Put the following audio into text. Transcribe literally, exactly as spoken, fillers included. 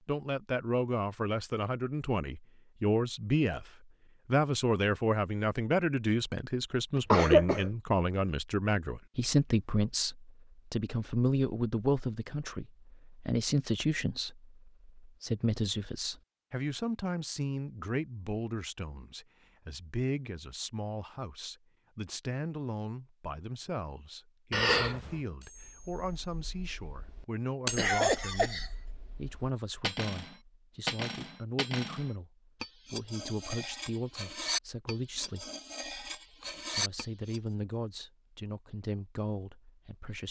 Don't let that rogue off for less than one hundred twenty. Yours, B F Vavasor, therefore, having nothing better to do, spent his Christmas morning in calling on Mister Magruin. He sent thee, Prince, to become familiar with the wealth of the country and its institutions, said Metazeuphis. Have you sometimes seen great boulder stones, as big as a small house, that stand alone by themselves in some field or on some seashore where no other rocks are near? Each one of us would die, just like an ordinary criminal, were he to approach the altar sacrilegiously. But I say that even the gods do not condemn gold and precious